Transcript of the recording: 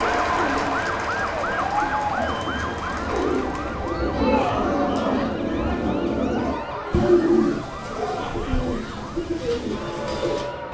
(no speech)